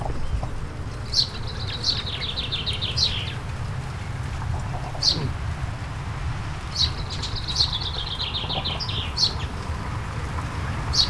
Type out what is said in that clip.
(no speech)